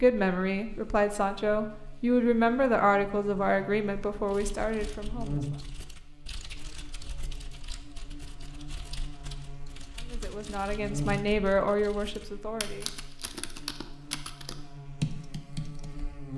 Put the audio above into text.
Good memory, replied Sancho. You would remember the articles of our agreement before we started from home as well. As it was not against my neighbor or your worship's authority.